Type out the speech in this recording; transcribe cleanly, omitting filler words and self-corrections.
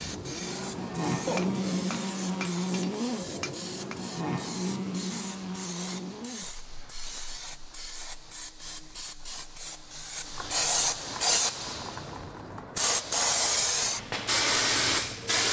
(no speech)